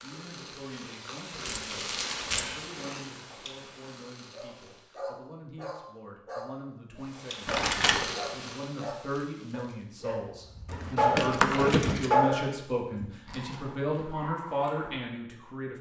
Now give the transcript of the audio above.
even if the story makes one person famous, it's still the one in his core 4 millions of people. But the one that he explored, the one in the 22nd century, was one in the 30 million souls. And she heard the words of Gilgamesh had spoken, and she prevailed upon her father Anu to create a